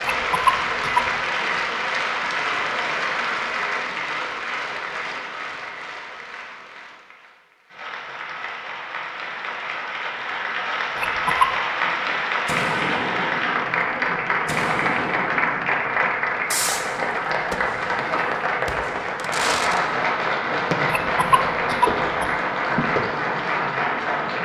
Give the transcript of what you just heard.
(no speech)